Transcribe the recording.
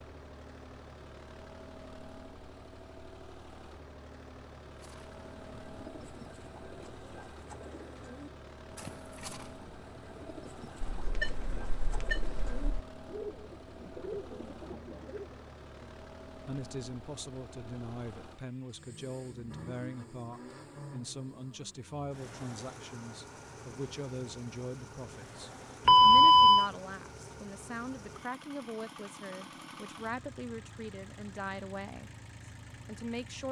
And it is impossible to deny that Penn was cajoled into bearing a part in some unjustifiable transactions of which others enjoyed the profits. A minute had not elapsed when the sound of the cracking of a whip was heard, which rapidly retreated and died away. And to make short